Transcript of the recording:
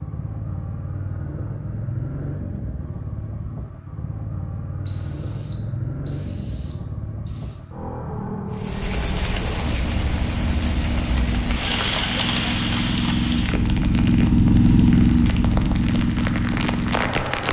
(no speech)